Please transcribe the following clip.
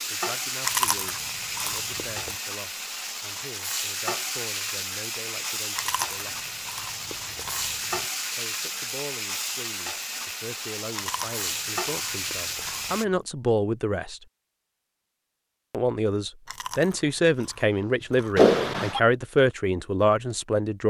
The dragged him out of the room and up the stairs into the loft, and here, in a dark corner where no daylight could enter, they left him. There was such a bawling and screaming, the Thirsty alone was silent, and he thought to himself, am I not to bawl with the rest? I don't want the others. Then 2 servants came in rich livery, and carried the fir tree into a large and splendid drawing